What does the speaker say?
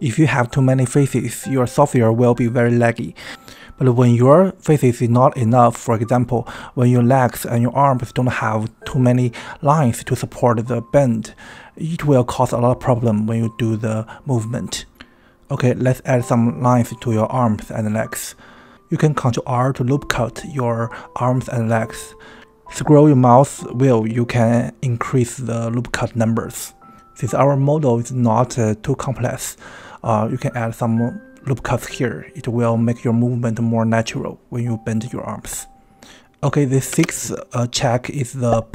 If you have too many faces, your software will be very laggy. But when your faces is not enough, for example, when your legs and your arms don't have too many lines to support the bend, it will cause a lot of problem when you do the movement. Okay, let's add some lines to your arms and legs. You can Ctrl R to loop cut your arms and legs. Scroll your mouse wheel, you can increase the loop cut numbers. Since our model is not too complex, you can add some loop cuts here. It will make your movement more natural when you bend your arms. Okay, this 6th check is the